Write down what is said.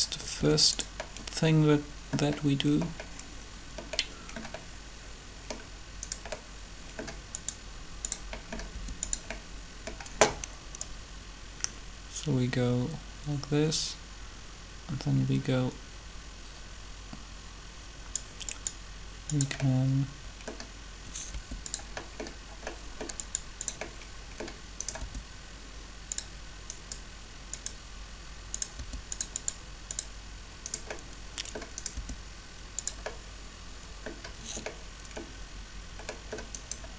the first thing that we do. So we go like this, and then we can